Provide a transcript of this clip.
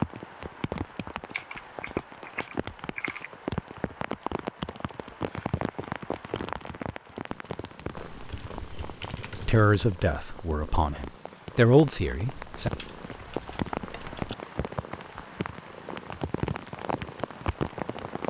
Terrors of death were upon him. Their old theory